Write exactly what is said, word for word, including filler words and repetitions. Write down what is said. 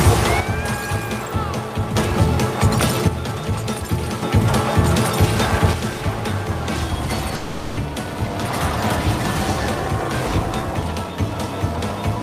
(no speech)